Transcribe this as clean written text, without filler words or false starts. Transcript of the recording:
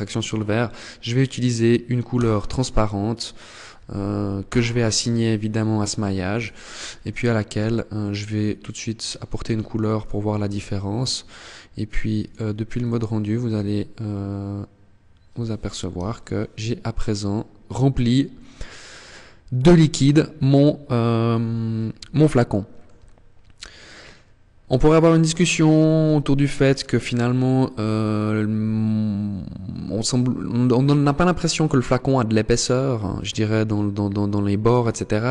Action sur le vert, je vais utiliser une couleur transparente que je vais assigner évidemment à ce maillage et puis à laquelle je vais tout de suite apporter une couleur pour voir la différence. Et puis depuis le mode rendu, vous allez vous apercevoir que j'ai à présent rempli de liquide mon flacon. On pourrait avoir une discussion autour du fait que finalement on n'a pas l'impression que le flacon a de l'épaisseur, je dirais dans les bords, etc.